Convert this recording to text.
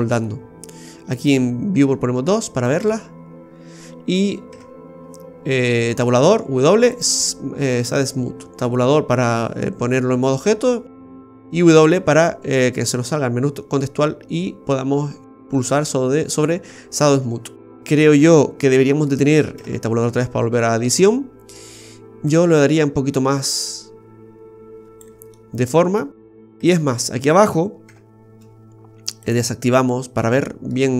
moldando. Aquí en Viewport ponemos 2 para verla. Y tabulador, W, Shade Smooth. Tabulador para ponerlo en modo objeto. Y W para que se nos salga el menú contextual y podamos pulsar sobre Shade Smooth. Creo yo que deberíamos de tener tabulador otra vez para volver a edición. Yo lo daría un poquito más de forma. Y es más, aquí abajo desactivamos para ver bien